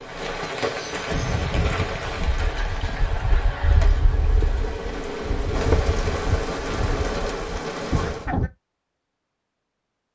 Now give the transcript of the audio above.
(no speech)